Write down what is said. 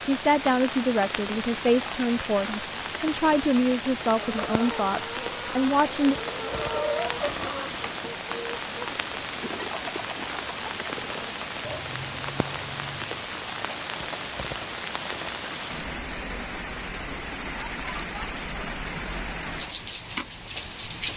He sat down as he directed, with her face turned toward him, and tried to amuse herself with her own thoughts, and watched him